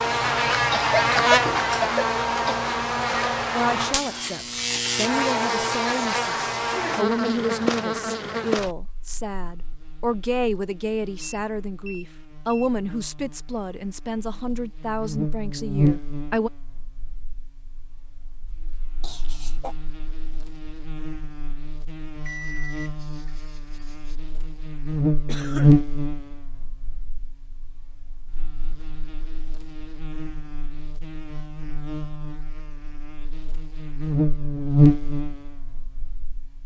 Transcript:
Or I shall accept. Then you will have a Silenus, a woman who is nervous, ill, sad, or gay with a gaiety sadder than grief. A woman who spits blood and spends 100,000 francs a year.